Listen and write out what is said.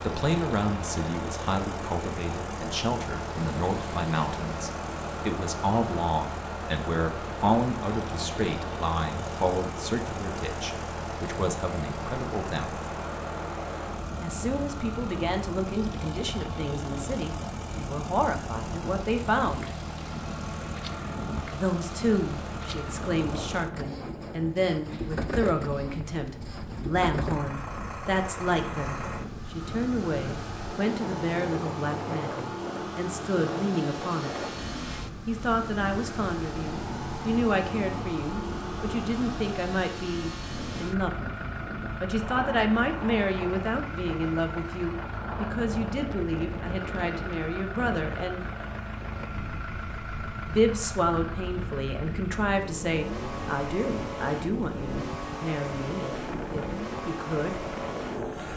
The plain around the city was highly cultivated and sheltered from the north by mountains. It was oblong, and where falling out of the straight line followed the circular ditch, which was of an incredible depth. As soon as people began to look into the condition of things in the city, they were horrified at what they found. "Those two," she exclaimed sharply, and then, with thoroughgoing contempt, "Lamhorn, that's like them." She turned away, went to the bare little black mantel, and stood leaning upon it. "You thought that I was fond of you. You knew I cared for you, but you didn't think I might be in love with you. But you thought that I might marry you without being in love with you, because you did believe I had tried to marry your brother, and..." Bibbs swallowed painfully and contrived to say, I do want you to marry me if you could."